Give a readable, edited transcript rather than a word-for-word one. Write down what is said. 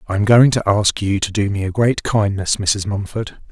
I'm going to ask you to do me a great kindness, Mrs. Mumford.